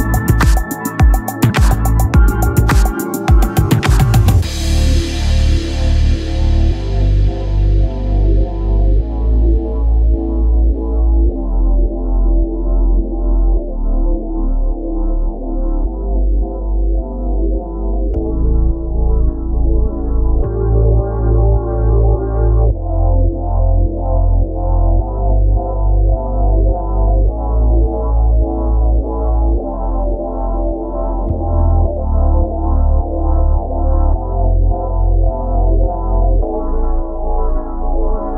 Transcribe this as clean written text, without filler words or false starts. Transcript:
(no speech)